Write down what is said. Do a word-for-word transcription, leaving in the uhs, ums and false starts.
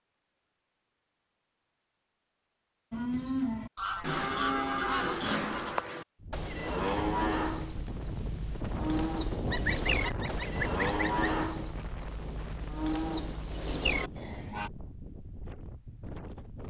(no speech)